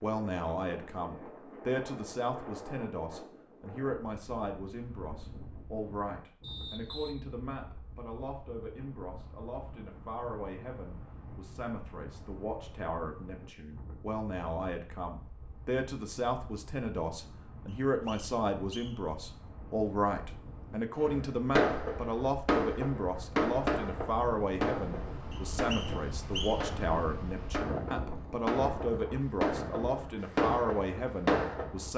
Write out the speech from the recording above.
Well now, I had come. There to the south was Tenedos, and here at my side was Imbros, all right. And according to the map, but aloft over Imbros, aloft in a faraway heaven, was Samothrace, the watchtower of Neptune. Well now, I had come. There to the south was Tenedos, and here at my side was Imbros, all right. And according to the map, but aloft over Imbros, aloft in a faraway heaven, was Samothrace, the watchtower of Neptune. But aloft over Imbros, aloft in a faraway heaven, was